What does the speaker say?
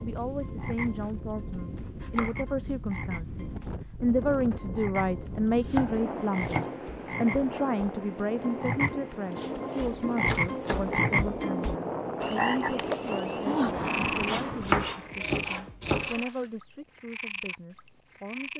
be always the same John Thornton, in whatever circumstances, endeavoring to do right and making great blunders, and then trying to be brave and setting to it rest he was master over his own anger, and when he experienced regret at the light he used to see things, whenever the strict rules of business, or Mrs.